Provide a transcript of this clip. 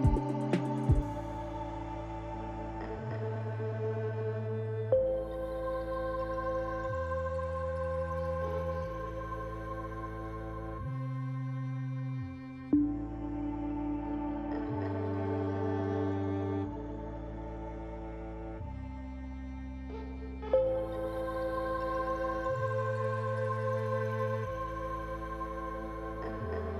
(no speech)